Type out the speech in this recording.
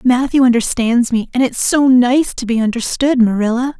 Matthew understands me, and it's so nice to be understood, Marilla.